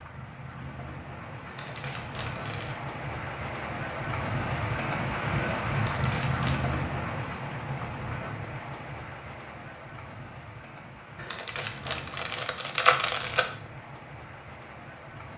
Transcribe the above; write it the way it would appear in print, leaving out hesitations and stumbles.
(no speech)